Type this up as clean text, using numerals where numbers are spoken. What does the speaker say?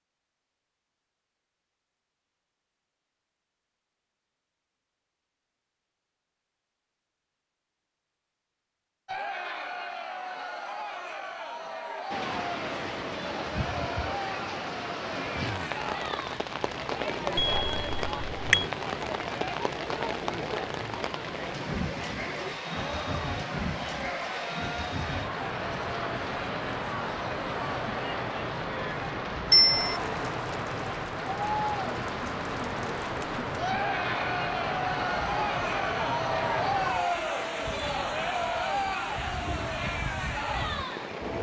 (no speech)